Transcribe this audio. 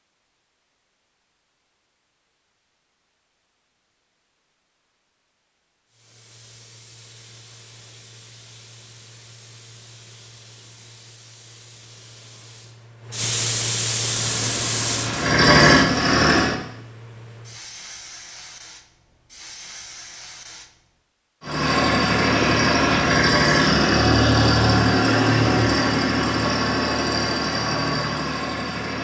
(no speech)